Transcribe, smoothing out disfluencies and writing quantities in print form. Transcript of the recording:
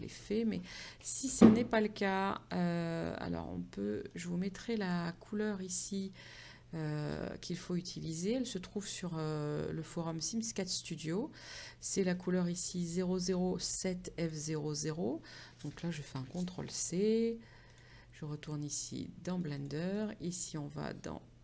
l'ai fait, mais si ce n'est pas le cas, alors on peut, je vous mettrai la couleur ici qu'il faut utiliser. Elle se trouve sur le forum Sims 4 Studio. C'est la couleur ici 007F00. Donc là je fais un CTRL C, je retourne ici dans Blender, ici on va dans